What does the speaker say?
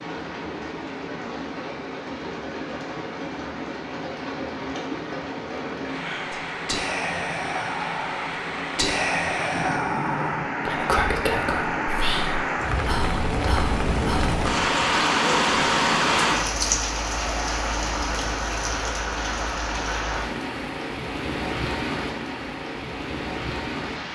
(no speech)